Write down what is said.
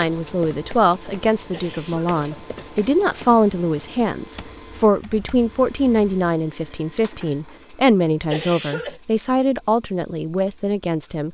with Louis XII against the Duke of Milan, they did not fall into Louis's hands, for between 1499 and 1515, and many times over, they sided alternately with and against him